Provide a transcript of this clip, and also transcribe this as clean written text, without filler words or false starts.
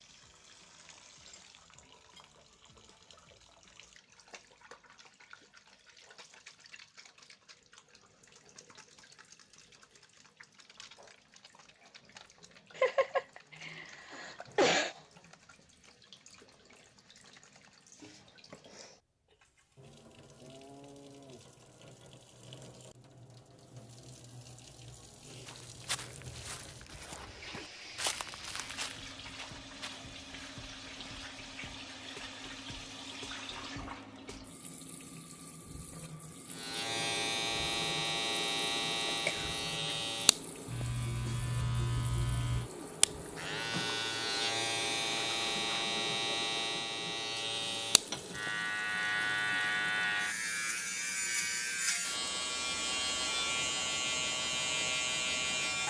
(no speech)